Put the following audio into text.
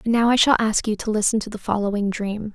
Now I shall ask you to listen to the following dream.